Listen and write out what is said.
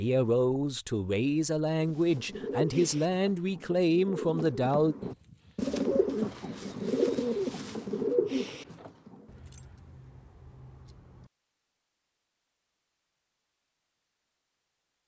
He arose to raise a language, and his land reclaim from the dull.